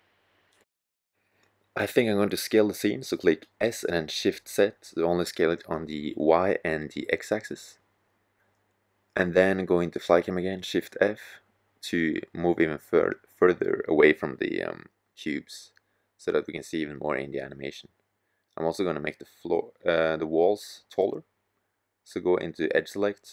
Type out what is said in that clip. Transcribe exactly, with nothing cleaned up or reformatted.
I think I'm going to scale the scene, so click S and then Shift Z to only scale it on the Y and the X axis. And then go into Flycam again, Shift F, to move even fur further away from the um, cubes, so that we can see even more in the animation. I'm also going to make the floor, uh, the walls taller. So go into Edge Select,